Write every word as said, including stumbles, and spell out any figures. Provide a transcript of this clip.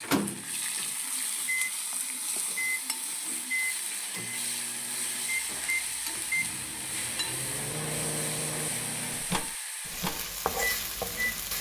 (no speech)